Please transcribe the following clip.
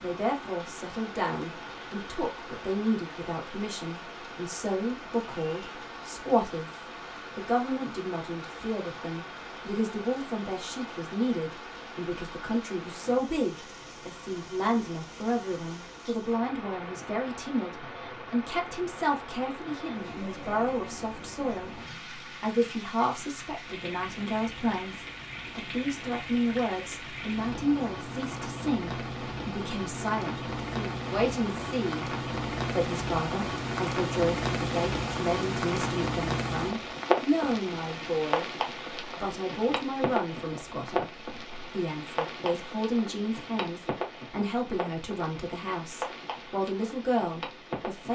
They therefore settled down and took what they needed without permission, and so were called squatters. The government did not interfere with them, because the wool from their sheep was needed, and because the country was so big, there seemed land enough for everyone. For the blind worm was very timid, and kept himself carefully hidden in his burrow of soft soil, as if he half suspected the nightingale's plans. At these threatening words, the nightingale ceased to sing, and became silent with fear. "Wait and see," said his father, as they drove to the gate which led into Mr. McDonald's run. "No, my boy, but I bought my run from a squatter," he answered, both holding Jean's hands and helping her to run to the house, while the little girl, her face